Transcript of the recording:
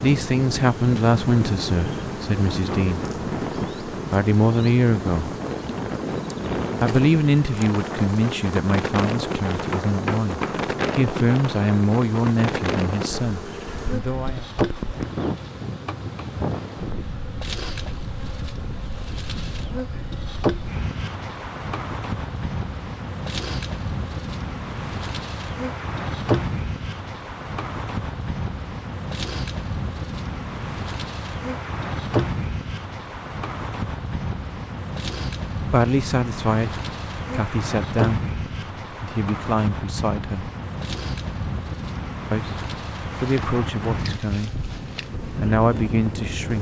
"These things happened last winter, sir," said Mrs. Dean. "Hardly more than a year ago. I believe an interview would convince you that my father's character is not one. He affirms I am more your nephew than his son, and though I Badly satisfied, Kathy sat down, and he reclined beside her. Right, for the approach of what is coming, and now I begin to shrink.